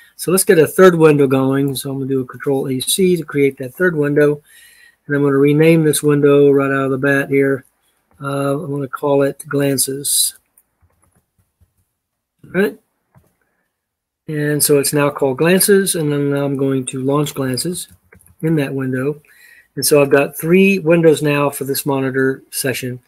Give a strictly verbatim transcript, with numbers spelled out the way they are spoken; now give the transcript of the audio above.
So let's get a third window going. So I'm going to do a Control A C to create that third window. And I'm going to rename this window right out of the bat here. Uh, I'm going to call it Glances. All right. And so it's now called Glances. And then I'm going to launch Glances in that window. And so I've got three windows now for this monitor session.